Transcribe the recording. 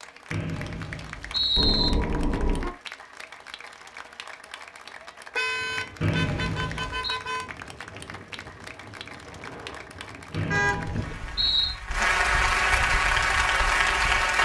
(no speech)